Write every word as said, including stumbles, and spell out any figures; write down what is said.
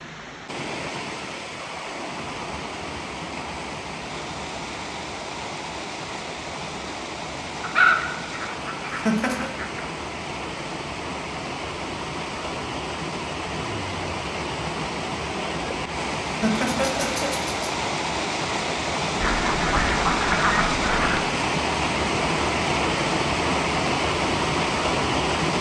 (no speech)